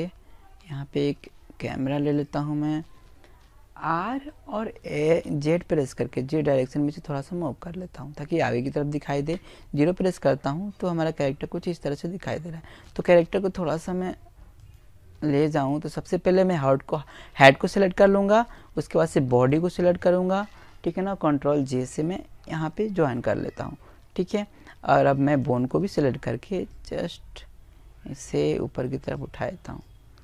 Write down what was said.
यहाँ पे एक कैमरा ले लेता हूँ मैं, R और Z प्रेस करके Z डायरेक्शन में से थोड़ा सा मूव कर लेता हूँ ताकि आगे की तरफ दिखाई दे। 0 प्रेस करता हूँ तो हमारा कैरेक्टर कुछ इस तरह से दिखाई दे रहा है। तो कैरेक्टर को थोड़ा सा मैं ले जाऊँ तो सबसे पहले मैं हेड को सिलेक्ट कर लूँगा, उसके बाद से बॉडी को सिलेक्ट करूँगा, ठीक है ना। Ctrl J से मैं यहाँ पे ज्वाइन कर लेता हूँ, ठीक है। और अब मैं बोन को भी सिलेक्ट करके जस्ट इसे ऊपर की तरफ उठा देता हूँ।